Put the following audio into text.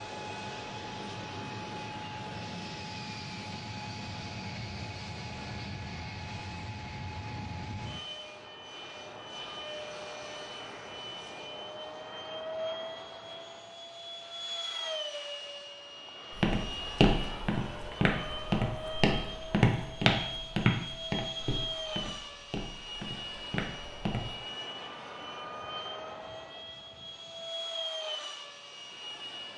(no speech)